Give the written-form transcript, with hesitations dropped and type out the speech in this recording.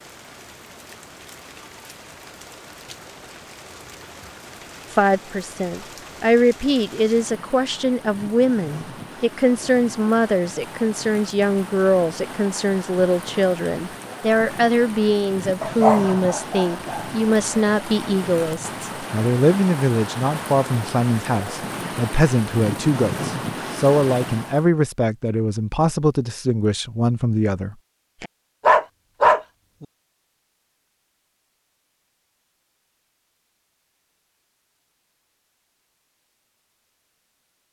5%. I repeat, it is a question of women. It concerns mothers, it concerns young girls, it concerns little children. There are other beings of whom you must think. You must not be egoists. Now there lived in a village not far from Simon's house a peasant who had 2 goats, so alike in every respect that it was impossible to distinguish one from the other.